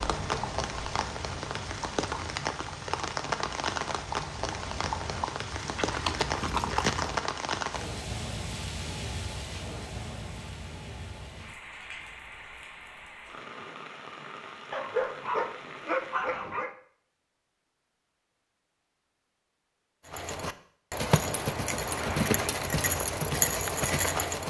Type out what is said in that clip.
(no speech)